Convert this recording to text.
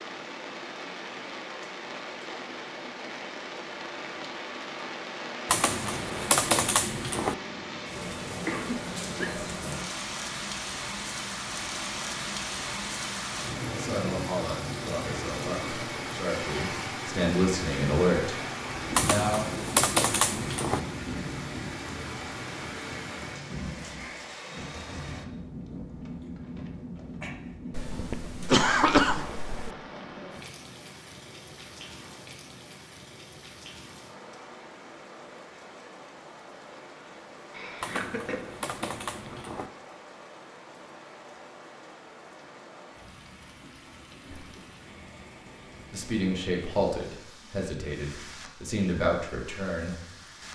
Stand listening and alert. Now, the speeding shape halted, hesitated. It seemed about to return.